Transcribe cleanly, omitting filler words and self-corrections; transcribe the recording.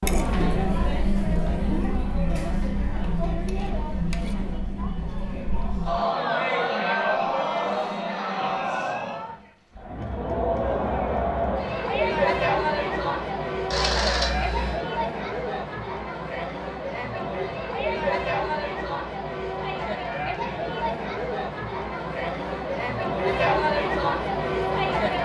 (no speech)